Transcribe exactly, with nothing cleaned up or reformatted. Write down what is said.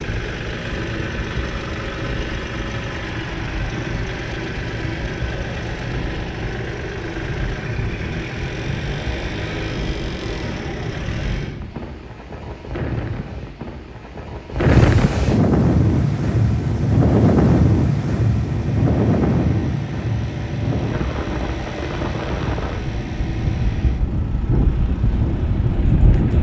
(no speech)